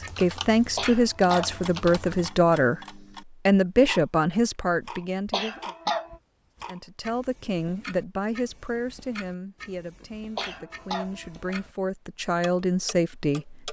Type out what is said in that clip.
gave thanks to his gods for the birth of his daughter, and the bishop on his part began to give and to tell the king that by his prayers to him he had obtained that the queen should bring forth the child in safety.